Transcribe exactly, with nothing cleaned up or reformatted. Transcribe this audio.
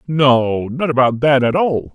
No, not about that at all.